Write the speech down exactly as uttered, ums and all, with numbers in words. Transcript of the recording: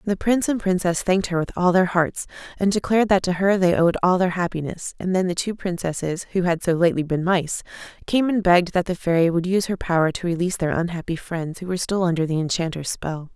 The prince and princess thanked her with all their hearts, and declared that to her they owed all their happiness, and then the two princesses, who had so lately been mice, came and begged that the fairy would use her power to release their unhappy friends who were still under the enchanter's spell.